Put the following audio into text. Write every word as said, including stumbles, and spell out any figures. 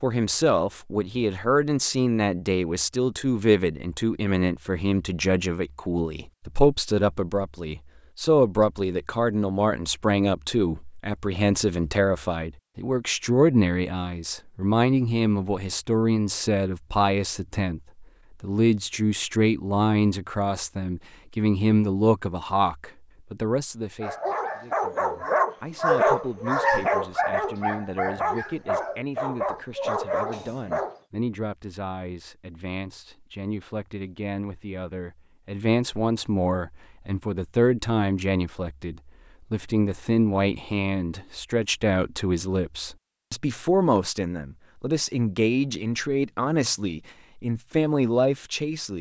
For himself, what he had heard and seen that day was still too vivid and too imminent for him to judge of it coolly. The Pope stood up abruptly, so abruptly that Cardinal Martin sprang up too, apprehensive and terrified. They were extraordinary eyes, reminding him of what historians said of Pius the Tenth. The lids drew straight lines across them, giving him the look of a hawk. But the rest of the face... I saw a couple of newspapers this afternoon that are as wicked as anything that the Christians have ever done. Then he dropped his eyes, advanced, genuflected again with the other, advanced once more, and for the third time genuflected, lifting the thin white hand stretched out to his lips. Let us be foremost in them. Let us engage in trade honestly, in family life chastely.